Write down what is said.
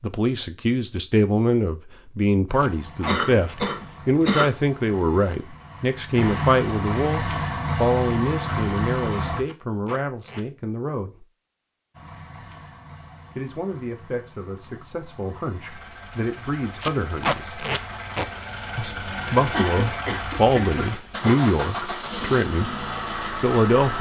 The police accused the stablemen of being parties to the theft, in which I think they were right. Next came a fight with the wolf. Following this came a narrow escape from a rattlesnake in the road. It is one of the effects of a successful hunch that it breeds other hunches. Buffalo, Albany, New York, Trenton, Philadelphia,